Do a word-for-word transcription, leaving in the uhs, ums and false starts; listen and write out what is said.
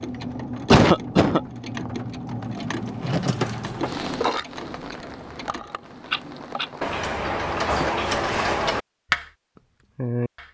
(no speech)